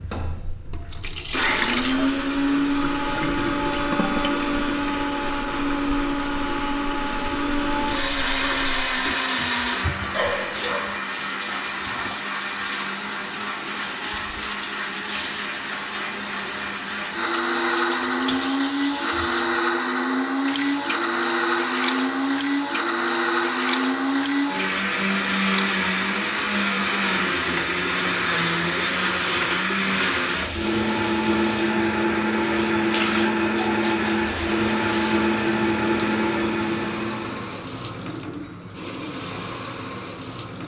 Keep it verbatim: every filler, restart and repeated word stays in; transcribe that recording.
(no speech)